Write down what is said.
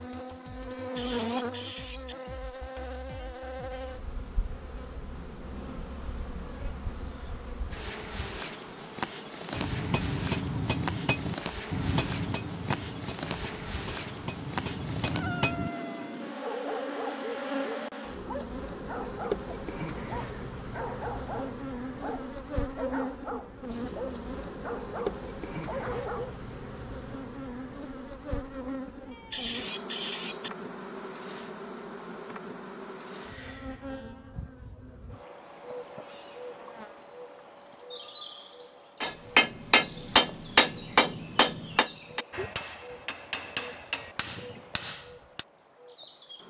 (no speech)